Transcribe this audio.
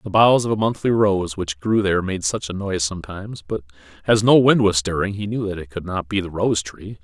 The boughs of a monthly rose which grew there made such a noise sometimes, but as no wind was stirring, he knew that it could not be the rose tree.